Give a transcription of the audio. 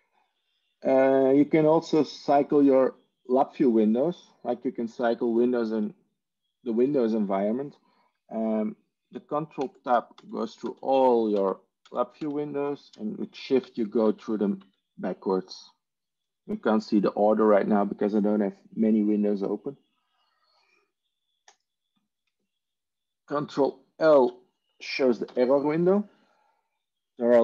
You can also cycle your LabVIEW windows, like you can cycle Windows in the Windows environment. The Control tab goes through all your LabVIEW windows, and with Shift you go through them backwards. You can't see the order right now because I don't have many windows open. Control L shows the error window. There are